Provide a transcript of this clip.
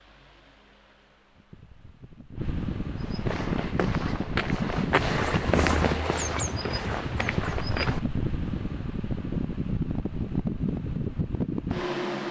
(no speech)